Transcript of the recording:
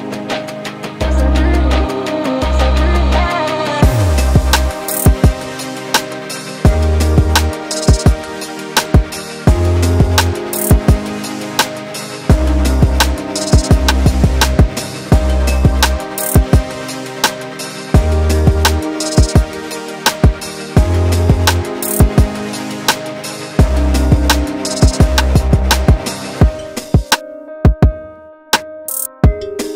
(no speech)